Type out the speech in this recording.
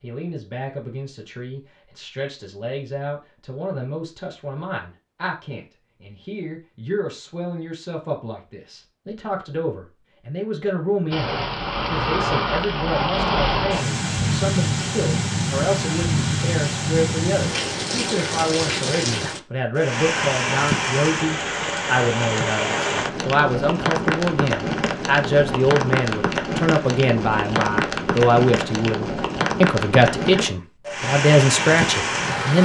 He leaned his back up against a tree and stretched his legs out till one of them most touched one of mine. I can't. And here you're swelling yourself up like this. They talked it over, and they was going to rule me out, because they said every boy must have a family or something to kill, or else it wouldn't be fair and square for the others. Even if I wanted to read it, but I had read a book called Don Quixote, I would know about it. So I was uncomfortable again. I judged the old man would turn up again by and by, though I wished he wouldn't. My ankle got to itching. I danced and scratching.